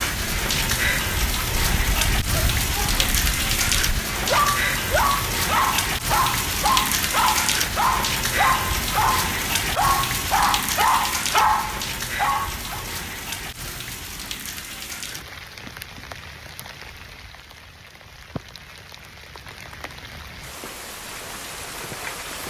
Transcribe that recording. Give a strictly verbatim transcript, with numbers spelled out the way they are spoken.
(no speech)